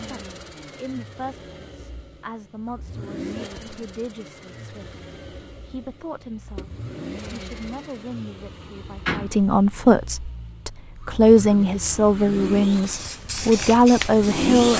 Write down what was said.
In the first place, as the monster was so prodigiously swift, he bethought himself he should never win the victory by fighting on foot, but, closing his silvery wings, would gallop over hill